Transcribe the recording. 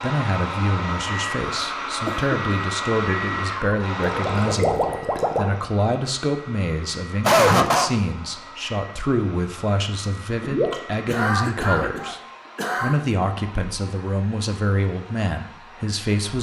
Then I had a view of Mercer's face, so terribly distorted it was barely recognizable. Then a kaleidoscope maze of incoherent scenes shot through with flashes of vivid, agonizing colors. One of the occupants of the room was a very old man. His face was